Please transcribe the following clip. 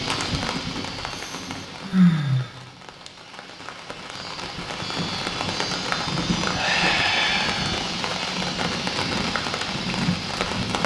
(no speech)